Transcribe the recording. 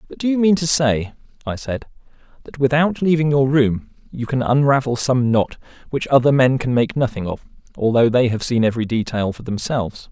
"But do you mean to say," I said, "that without leaving your room you can unravel some knot which other men can make nothing of, although they have seen every detail for themselves?"